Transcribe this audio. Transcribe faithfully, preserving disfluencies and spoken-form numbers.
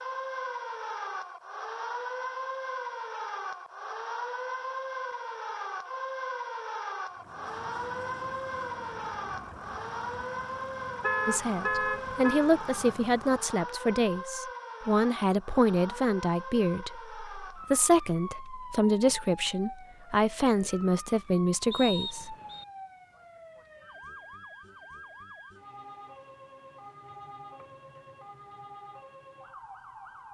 his head, and he looked as if he had not slept for days. One had a pointed Van Dyke beard. The second, from the description, I fancied must have been Mister Graves.